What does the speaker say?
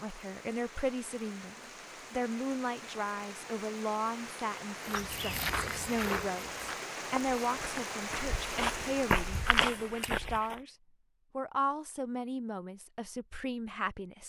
with her in her pretty sitting room. Their moonlight drives over long, satin smooth stretches of snowy roads, and their walks home from church and prayer meeting under the winter stars were all so many moments of supreme happiness